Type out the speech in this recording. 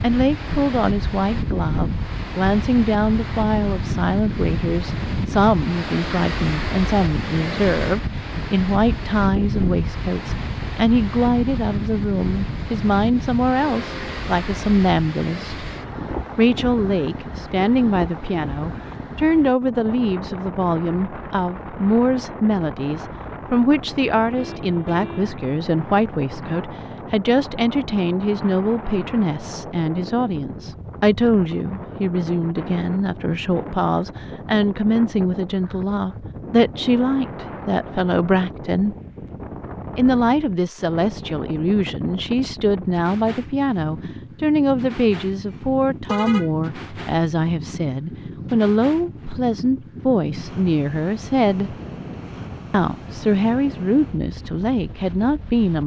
and Lake pulled on his white glove, glancing down the file of silent waiters, some looking frightened and some reserved, in white ties and waistcoats, and he glided out of the room, his mind somewhere else, like a somnambulist. Rachel Lake, standing by the piano, turned over the leaves of the volume of Moore's Melodies, from which the artist in black whiskers and white waistcoat had just entertained his noble patroness and his audience. "I told you," he resumed again, after a short pause, and commencing with a gentle laugh, "that she liked that fellow Bracton." In the light of this celestial illusion, she stood now by the piano, turning over the pages of poor Tom Moore, as I have said, when a low, pleasant voice near her said, "Now, Sir Harry's rudeness to Lake had not been a